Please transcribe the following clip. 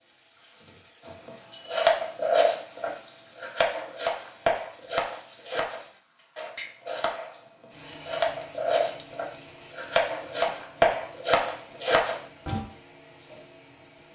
(no speech)